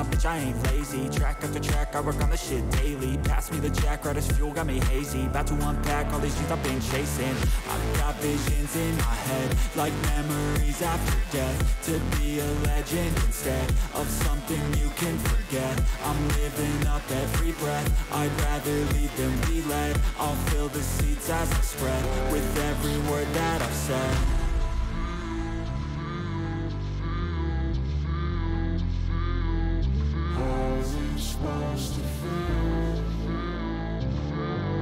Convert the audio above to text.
bitch, I ain't lazy. Track after track, I work on the shit daily. Pass me the jack, right as fuel, got me hazy. About to unpack all these dreams I've been chasing. I've got visions in my head, like memories after death. To be a legend instead of something you can forget. I'm living up every breath, I'd rather lead than be led. I'll fill the seats as I spread, with every word that I've said. How's it supposed to feel?